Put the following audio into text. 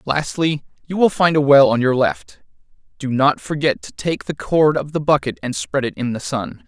Lastly, you will find a well on your left. Do not forget to take the cord of the bucket and spread it in the sun.